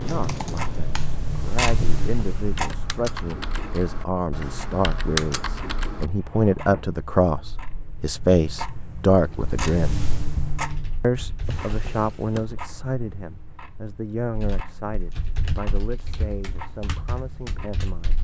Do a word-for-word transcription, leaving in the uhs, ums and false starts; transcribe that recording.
Not like a craggy individual stretching his arms in stark weariness, and he pointed up to the cross, his face dark with a grin. The mirrors of the shop windows excited him as the young are excited by the lit stage of some promising pantomime.